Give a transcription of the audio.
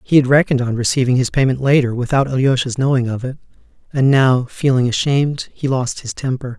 He had reckoned on receiving his payment later without Alyosha's knowing of it, and now, feeling ashamed, he lost his temper.